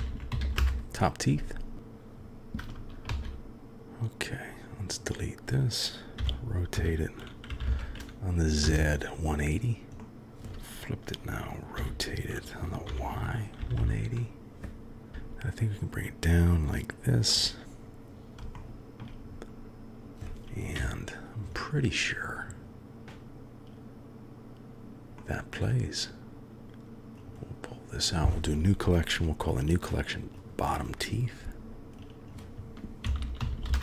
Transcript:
Top teeth. Okay, let's delete this. Rotate it on the Z 180. Flipped it now. Rotate it on the Y 180. I think we can bring it down like this. And I'm pretty sure that plays. We'll pull this out. We'll do a new collection. We'll call the new collection Bottom Teeth.